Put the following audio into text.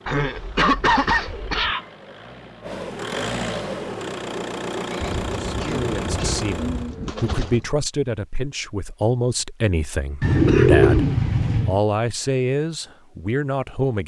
Experienced seaman who could be trusted at a pinch with almost anything. Dad, all I say is, we're not home again.